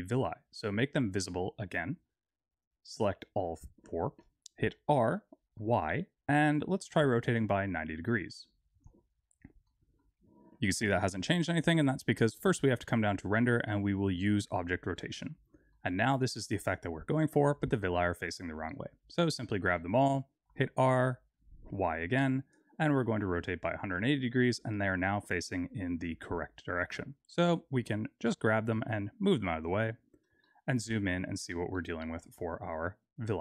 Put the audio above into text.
villi. So make them visible again. Select all 4, hit R, Y, and let's try rotating by 90 degrees. You can see that hasn't changed anything, and that's because first we have to come down to render and we will use object rotation. And now this is the effect that we're going for, but the villi are facing the wrong way. So simply grab them all, hit R, Y again, and we're going to rotate by 180 degrees, and they are now facing in the correct direction. So we can just grab them and move them out of the way and zoom in and see what we're dealing with for our villi.